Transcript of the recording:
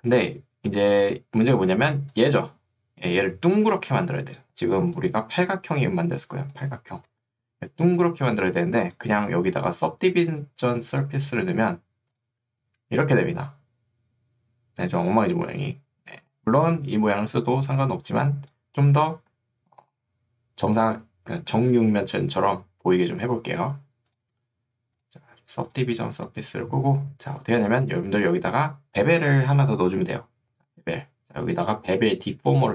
근데 이제 문제가 뭐냐면 얘죠. 얘를 둥그렇게 만들어야 돼요. 지금 우리가 팔각형이 만들었을 거예요. 팔각형. 둥그렇게 만들어야 되는데 그냥 여기다가 subdivision surface를 넣으면 이렇게 됩니다. 네, 좀 엉망이죠, 모양이. 네, 물론 이 모양을 써도 상관없지만 좀 더 정육면체처럼 보이게 좀 해볼게요. 자, subdivision surface를 끄고, 자, 어떻게 하냐면 여러분들 여기다가 베벨을 하나 더 넣어주면 돼요. 베벨. 자, 여기다가 베벨 디포머를